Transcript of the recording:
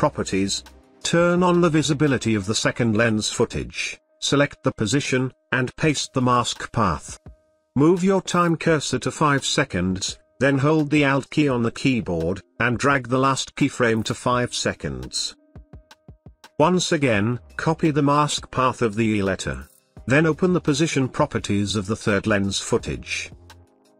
Properties. Turn on the visibility of the second lens footage, select the position, and paste the mask path. Move your time cursor to 5 seconds, then hold the Alt key on the keyboard, and drag the last keyframe to 5 seconds. Once again, copy the mask path of the E letter. Then open the position properties of the third lens footage.